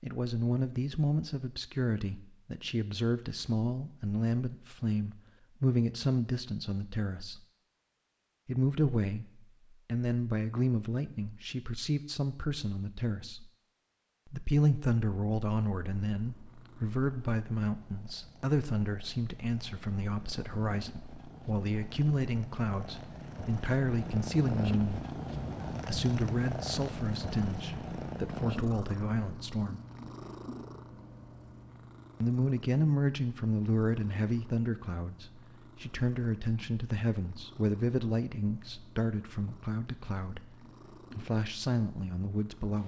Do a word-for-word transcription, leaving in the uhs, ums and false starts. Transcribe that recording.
It was in one of these moments of obscurity that she observed a small and lambent flame moving at some distance on the terrace. It moved away, and then, by a gleam of lightning, she perceived some person on the terrace. The pealing thunder rolled onward, and then, reverbed by the mountains, other thunder seemed to answer from the opposite horizon, while the accumulating clouds, entirely concealing the moon, assumed a red sulphurous tinge that foretold a violent storm. The moon again emerging from the lurid and heavy thunderclouds, she turned her attention to the heavens, where the vivid lightnings darted from cloud to cloud, and flashed silently on the woods below.